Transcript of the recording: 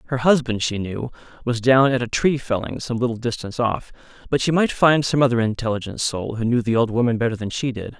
Her husband, she knew, was down at a tree felling some little distance off, but she might find some other intelligent soul who knew the old woman better than she did.